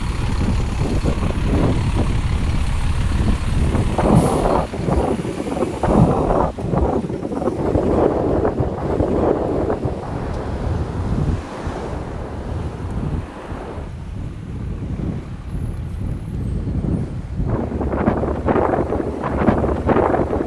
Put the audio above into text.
(no speech)